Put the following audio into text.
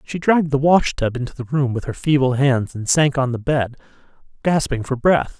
She dragged the washtub into the room with her feeble hands and sank on the bed, gasping for breath.